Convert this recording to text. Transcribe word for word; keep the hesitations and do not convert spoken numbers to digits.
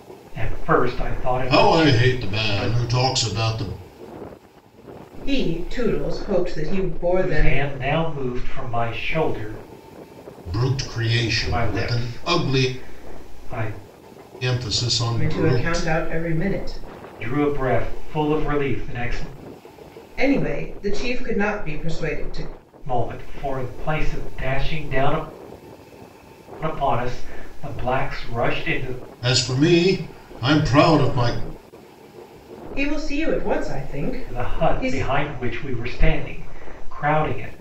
At first I thought it How I hate the man who talks about them. He, Toodles, hoped that he bore them. His hand now moved from my shoulder. Brute creation my with an ugly I emphasis on brute. To count out every minute. Drew a breath full of relief the next Anyway, the chief could not be persuaded to moment, for in place of dashing down upon us, the blacks rushed into. As for me, I'm proud of my. He will see you at once, I think. The hut He's... behind which we were standing, crowding it.